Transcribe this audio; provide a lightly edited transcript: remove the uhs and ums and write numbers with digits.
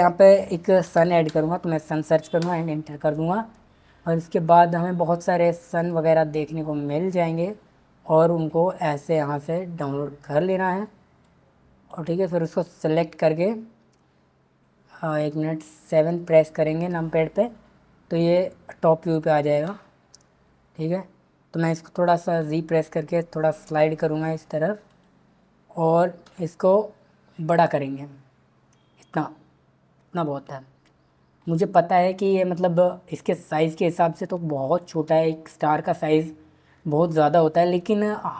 यहाँ पे एक सन ऐड करूँगा, तो मैं सन सर्च करूँगा एंड एंटर कर दूँगा और इसके बाद हमें बहुत सारे सन वगैरह देखने को मिल जाएंगे और उनको ऐसे यहाँ से डाउनलोड कर लेना है और ठीक है। फिर उसको सेलेक्ट करके 1 मिनट 7 प्रेस करेंगे नंपैड पे, तो ये टॉप व्यू पे आ जाएगा, ठीक है। तो मैं इसको थोड़ा सा रीप्रेस करके थोड़ा स्लाइड करूँगा इस तरफ और इसको बड़ा करेंगे, इतना बहुत है। मुझे पता है कि ये मतलब इसके साइज़ के हिसाब से तो बहुत छोटा है, एक स्टार का साइज़ बहुत ज़्यादा होता है, लेकिन